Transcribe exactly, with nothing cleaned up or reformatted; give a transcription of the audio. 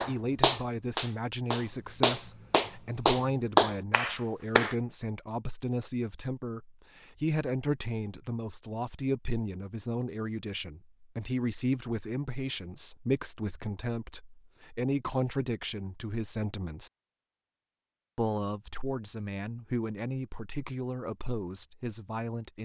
elated by this imaginary success, and blinded by a natural arrogance and obstinacy of temper, he had entertained the most lofty opinion of his own erudition, and he received with impatience, mixed with contempt, any contradiction to his sentiments. Of towards a man who in any particular opposed his violent